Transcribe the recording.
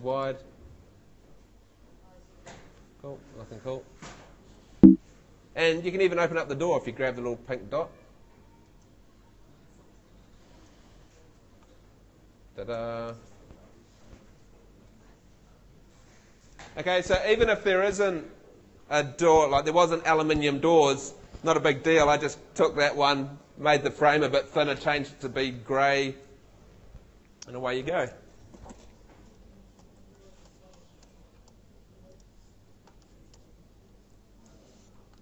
Wide. Cool, nothing cool. And you can even open up the door if you grab the little pink dot. Ta-da. Okay, so even if there isn't a door, like there wasn't aluminium doors, not a big deal. I just took that one, made the frame a bit thinner, changed it to be grey, and away you go.